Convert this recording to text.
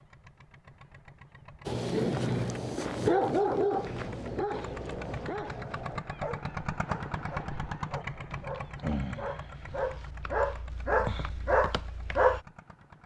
(no speech)